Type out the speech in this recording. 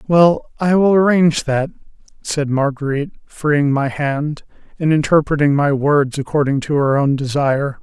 "Well, I will arrange that," said Marguerite, freeing my hand and interpreting my words according to her own desire.